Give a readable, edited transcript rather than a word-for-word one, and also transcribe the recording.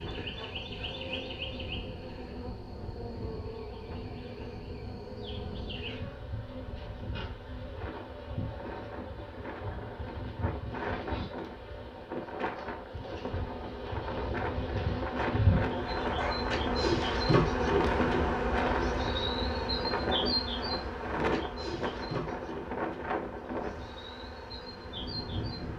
(no speech)